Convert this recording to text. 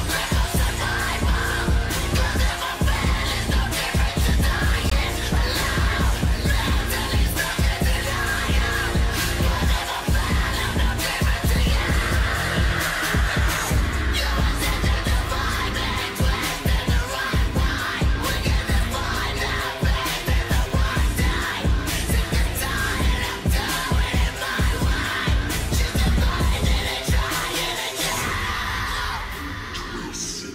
(no speech)